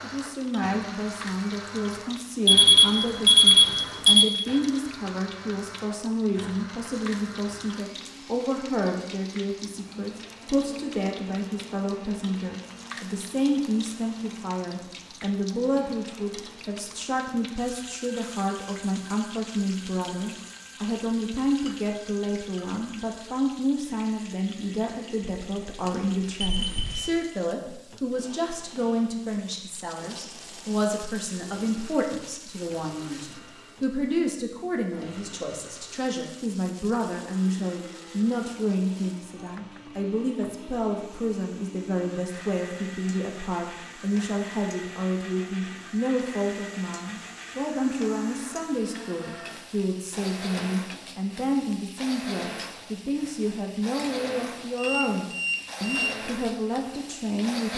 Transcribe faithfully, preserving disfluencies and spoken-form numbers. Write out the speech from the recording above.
This remark was found that he was concealed under the seat, and that being discovered he was for some reason, possibly because he had overheard their dirty secrets, put to death by his fellow passenger. At the same instant he fired, and the bullet which would have struck me passed through the heart of my unfortunate brother. I had only time to get the later one, but found no sign of them either at the depot or in the train. Sir Philip, who was just going to furnish his cellars, was a person of importance to the wine merchant, who produced accordingly his choicest treasure. "He is my brother, and you shall not ruin him," said I. "I believe a spell of prison is the very best way of keeping you apart, and you shall have it, or it will be no fault of mine. Why don't you run a Sunday school?" he would say to me, and then in the same breath, "He thinks you have no will of your own, and you have left the train with